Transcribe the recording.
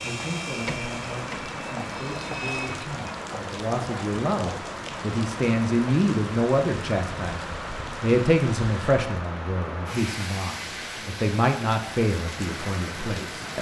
The loss of your love, that he stands in need of no other chastisement. They had taken some refreshment on the road, and hastened on, that they might not fail at the appointed place.